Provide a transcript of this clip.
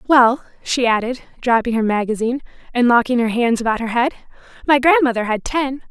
Well, she added, dropping her magazine and locking her hands about her head, my grandmother had 10.